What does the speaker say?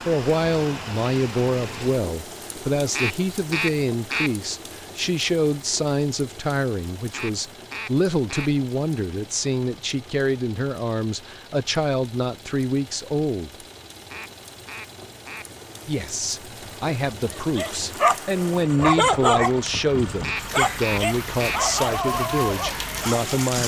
For a while Maya bore up well, but as the heat of the day increased, she showed signs of tiring, which was little to be wondered at, seeing that she carried in her arms a child not 3 weeks old. Yes, I have the proofs, and when needful I will show them. At dawn we caught sight of the village, not a mile